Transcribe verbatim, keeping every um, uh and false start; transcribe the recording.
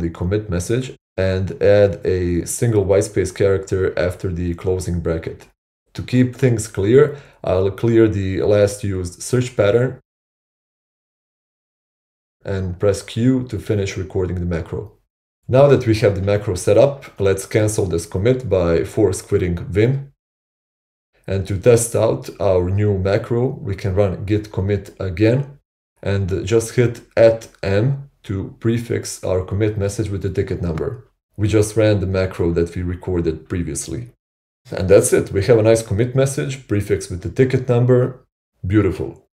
the commit message and add a single whitespace character after the closing bracket. To keep things clear, I'll clear the last used search pattern and press Q to finish recording the macro. Now that we have the macro set up, let's cancel this commit by force quitting Vim. And to test out our new macro, we can run git commit again and just hit at m to prefix our commit message with the ticket number. We just ran the macro that we recorded previously. And that's it. We have a nice commit message prefixed with the ticket number. Beautiful.